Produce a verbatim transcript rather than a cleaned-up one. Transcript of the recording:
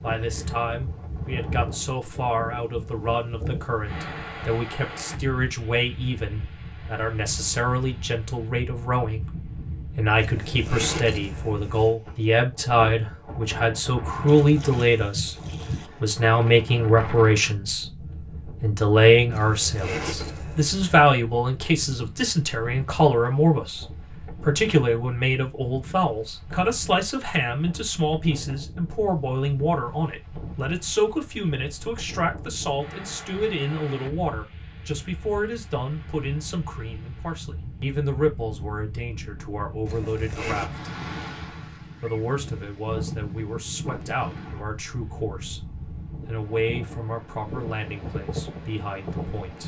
By this time, we had got so far out of the run of the current that we kept steerage way even at our necessarily gentle rate of rowing, and I could keep her steady for the goal. The ebb tide, which had so cruelly delayed us, was now making reparations and delaying our sailings. This is valuable in cases of dysentery and cholera morbus, particularly when made of old fowls. Cut a slice of ham into small pieces and pour boiling water on it. Let it soak a few minutes to extract the salt and stew it in a little water. Just before it is done, put in some cream and parsley. Even the ripples were a danger to our overloaded craft, for the worst of it was that we were swept out of our true course and away from our proper landing place behind the point.